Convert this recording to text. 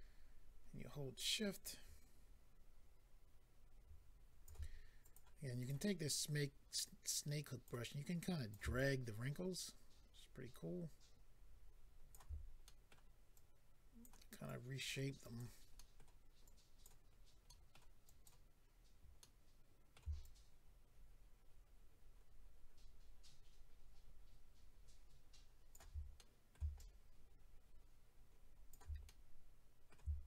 and you hold shift. And you can take this snake hook brush and you can kind of drag the wrinkles. It's pretty cool. Kind of reshape them.